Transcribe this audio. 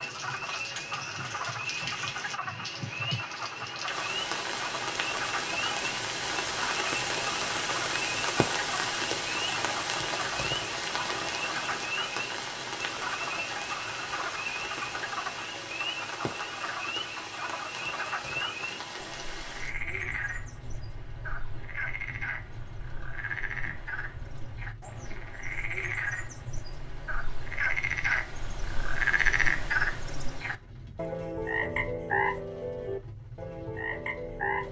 (no speech)